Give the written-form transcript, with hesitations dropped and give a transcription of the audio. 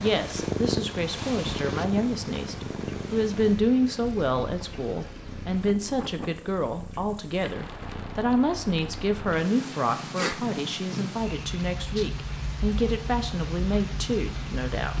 Yes, this is Grace Forrester, my youngest niece, who has been doing so well at school, and been such a good girl, altogether, that I must needs give her a new frock for a party she is invited to next week, and get it fashionably made too, no doubt.